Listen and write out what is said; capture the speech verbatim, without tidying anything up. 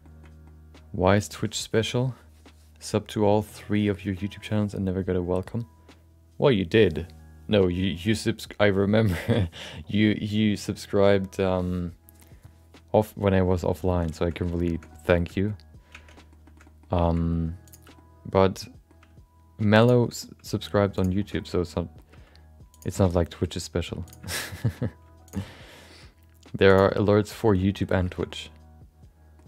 Why is Twitch special? Sub to all three of your YouTube channels and never got a welcome? Well, you did. No, you you subs. I remember you you subscribed um, off when I was offline, so I can really thank you. Um, but Mellow s subscribed on YouTube, so it's not it's not like Twitch is special. There are alerts for YouTube and Twitch.